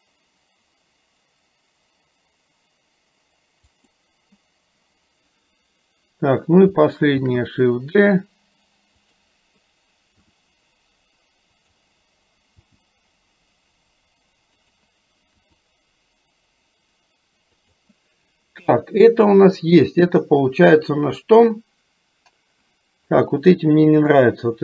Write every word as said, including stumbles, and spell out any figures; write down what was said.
Так, ну и последнее Shift-D. Так, это у нас есть. Это получается у нас что? Так, вот эти мне не нравятся. Вот